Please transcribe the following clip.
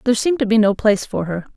There seemed to be no place for her.